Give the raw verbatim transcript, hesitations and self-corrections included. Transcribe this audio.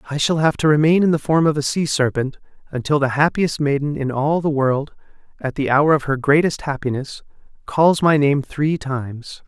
I shall have to remain in the form of a sea serpent until the happiest maiden in all the world, at the hour of her greatest happiness, calls my name three times.